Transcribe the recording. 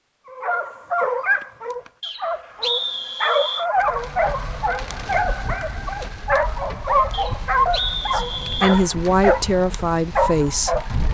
And his white, terrified face